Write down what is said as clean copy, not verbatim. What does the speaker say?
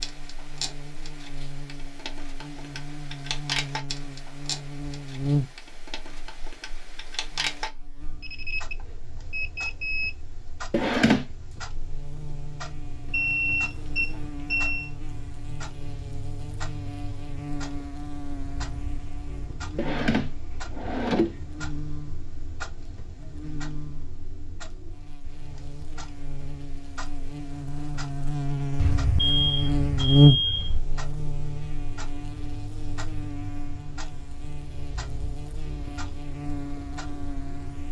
(no speech)